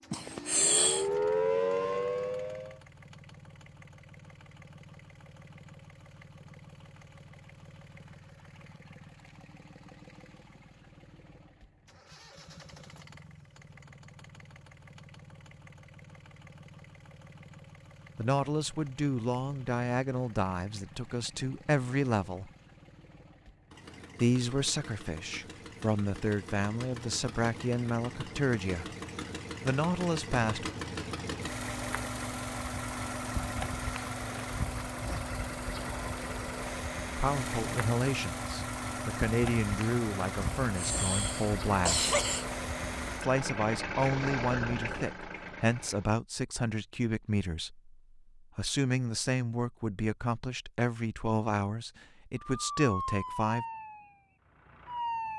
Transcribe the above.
The Nautilus would do long diagonal dives that took us to every level. These were suckerfish, from the third family of the Sabrachian Malacopterygii. The Nautilus passed powerful inhalations. The Canadian grew like a furnace going full blast. Slice of ice only 1 meter thick, hence about 600 cubic meters. Assuming the same work would be accomplished every 12 hours, it would still take 5